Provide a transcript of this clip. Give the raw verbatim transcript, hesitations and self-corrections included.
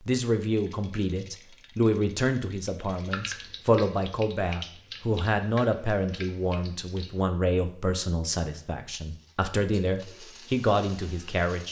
This reveal completed, Louis returned to his apartment, followed by Colbert, who had not apparently warmed with one ray of personal satisfaction. After dinner, he got into his carriage